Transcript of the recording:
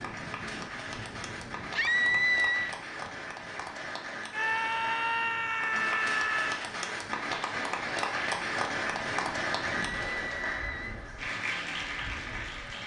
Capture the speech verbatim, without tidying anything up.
(no speech)